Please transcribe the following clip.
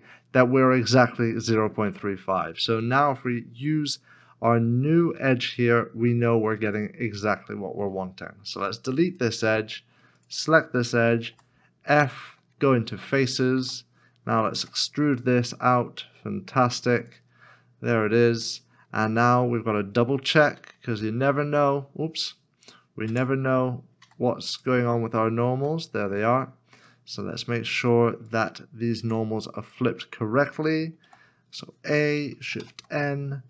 that we're exactly 0.35. So now if we use our new edge here, we know we're getting exactly what we're wanting. So let's delete this edge, select this edge, F, go into faces. Now let's extrude this out. Fantastic. There it is. And now we've got to double check because you never know. Oops. We never know what's going on with our normals. There they are. So let's make sure that these normals are flipped correctly. So A, Shift N,